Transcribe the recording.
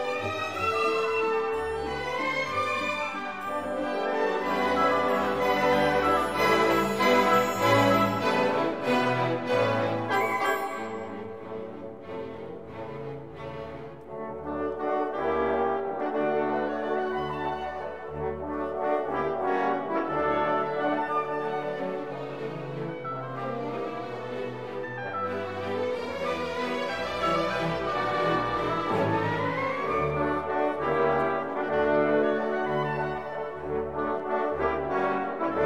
(no speech)